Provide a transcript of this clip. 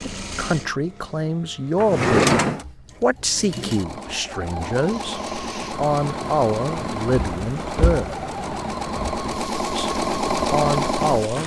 country claims your blood? What seek you, strangers, on our Lydian earth? On our